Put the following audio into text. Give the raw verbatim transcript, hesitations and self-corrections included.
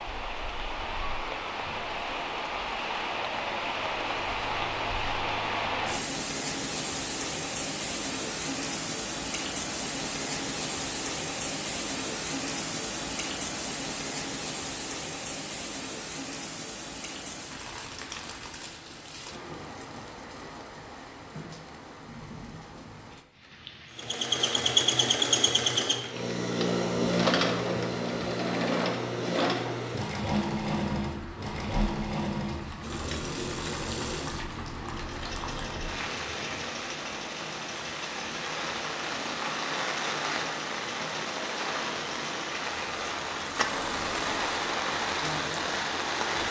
(no speech)